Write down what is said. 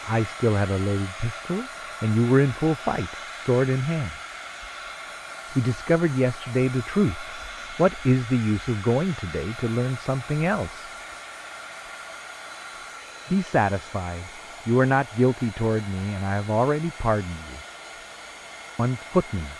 I still had a loaded pistol, and you were in full fight, sword in hand. We discovered yesterday the truth. What is the use of going today to learn something else? Be satisfied. You are not guilty toward me, and I have already pardoned you. 1 footman